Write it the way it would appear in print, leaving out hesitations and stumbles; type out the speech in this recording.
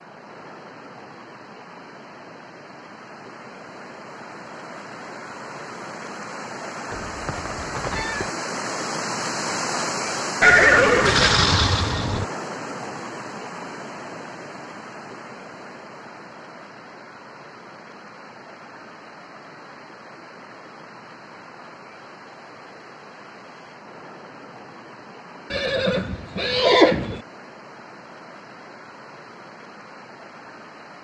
(no speech)